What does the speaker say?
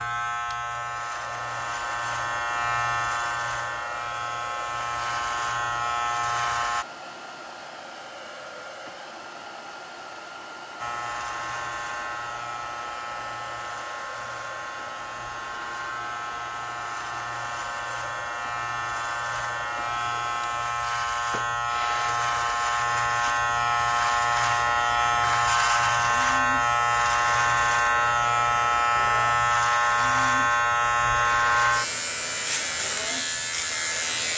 (no speech)